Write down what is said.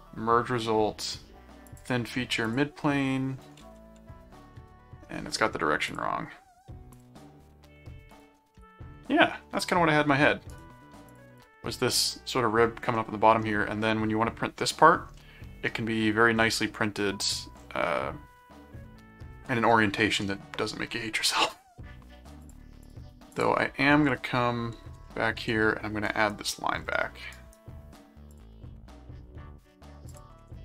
merge result, thin feature midplane, and it's got the direction wrong. Yeah, that's kind of what I had in my head. Was this sort of rib coming up at the bottom here, and then when you want to print this part, it can be very nicely printed in an orientation that doesn't make you hate yourself. Though I am going to come back here and I'm going to add this line back.